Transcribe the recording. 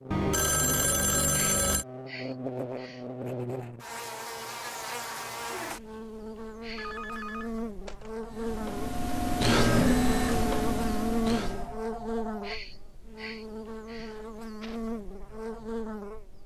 (no speech)